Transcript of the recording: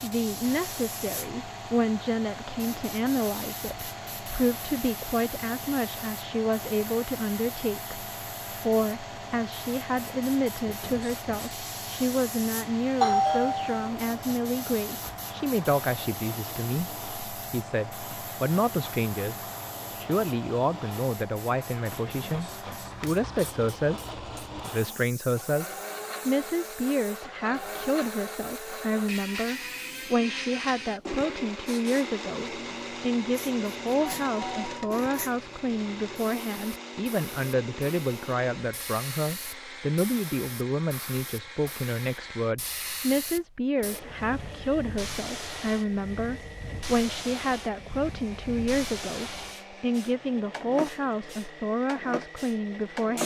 The necessary, when Janet came to analyze it, proved to be quite as much as she was able to undertake, for, as she had admitted to herself, she was not nearly so strong as Millie Grace. "She may talk as she pleases to me," he said, "but not to strangers. Surely you ought to know that a wife in my position, who respects herself, restrains herself." Mrs. Beers half killed herself, I remember, when she had that floating 2 years ago, in giving the whole house a thorough house cleaning beforehand. Even under the terrible trial that wrung her, the nobility of the woman's nature spoke in her next words. Mrs. Beers half killed herself, I remember, when she had that quilting 2 years ago, in giving the whole house a thorough house cleaning beforehand.